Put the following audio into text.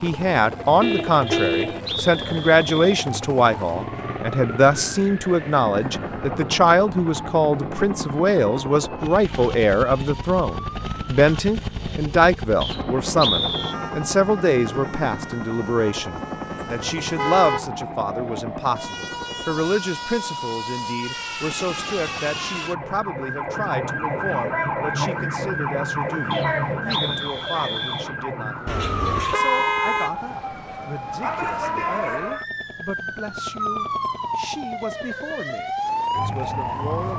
He had, on the contrary, sent congratulations to Whitehall, and had thus seemed to acknowledge that the child who was called Prince of Wales was rightful heir of the throne. Bentinck and Dykvelt were summoned, and several days were passed in deliberation. That she should love such a father was impossible. Her religious principles, indeed, were so strict that she would probably have tried to perform what she considered as her duty, even to a father whom she did not love. So I got up, ridiculously early, but bless you, she was before me. This was the royal